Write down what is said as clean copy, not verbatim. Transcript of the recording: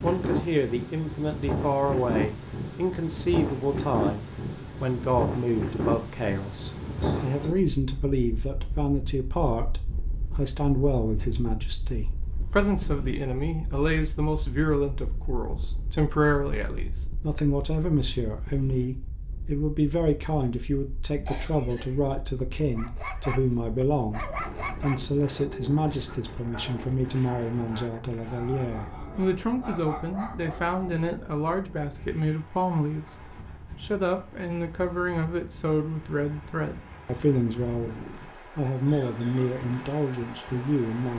one could hear the infinitely far away, inconceivable time when God moved above chaos. I have reason to believe that, vanity apart, I stand well with His Majesty. Presence of the enemy allays the most virulent of quarrels, temporarily at least. Nothing whatever, monsieur, only it would be very kind if you would take the trouble to write to the king, to whom I belong, and solicit His Majesty's permission for me to marry Mademoiselle de la Valliere. When the trunk was opened, they found in it a large basket made of palm leaves, shut up and the covering of it sewed with red thread. My feelings, Raoul. I have more than mere indulgence for you in my